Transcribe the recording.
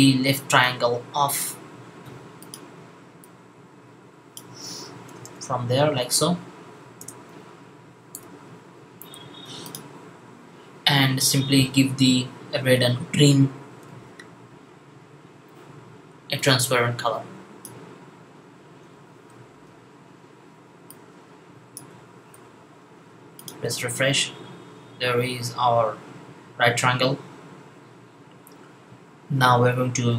the left triangle off from there, like so, and simply give the red and green a transparent color. Let's refresh. There is our right triangle. Now we're going to